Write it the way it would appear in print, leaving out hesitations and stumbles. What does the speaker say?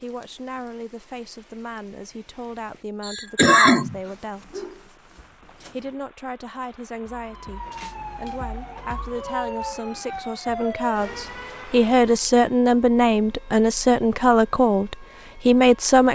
He watched narrowly the face of the man as he told out the amount of the cards as they were dealt. He did not try to hide his anxiety, and when, after the telling of some 6 or 7 cards, he heard a certain number named and a certain colour called, he made some